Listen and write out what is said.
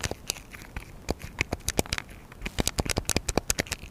(no speech)